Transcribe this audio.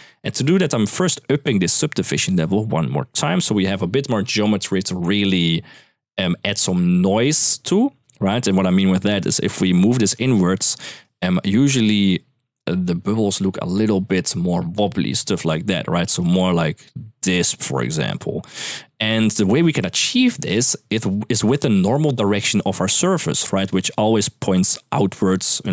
And to do that, I'm first upping this subdivision level one more time, so we have a bit more geometry to really add some noise to, right? And what I mean with that is if we move this inwards, usually the bubbles look a little bit more wobbly, stuff like that, right? So more like this, for example. And the way we can achieve this is with the normal direction of our surface, right? Which always points outwards,